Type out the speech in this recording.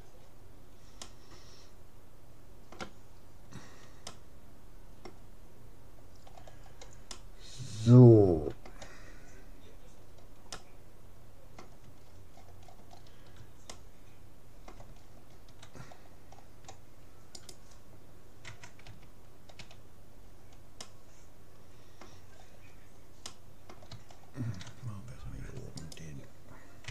So.